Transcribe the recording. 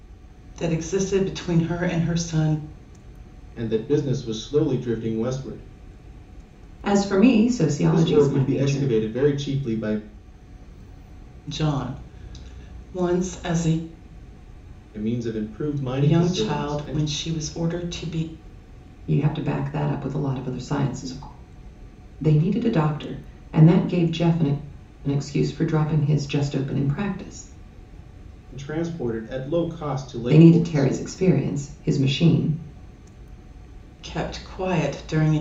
that existed between her and her son. And that business was slowly drifting westward. As for me, sociology is my would be major. Excavated very cheaply by John, once as a means of improved mining young child when she was ordered to be. You have to back that up with a lot of other sciences. They needed a doctor, and that gave Jeff an excuse for dropping his just opening practice. And transported at low cost to Lake. They needed Terry's experience, his machine. Kept quiet during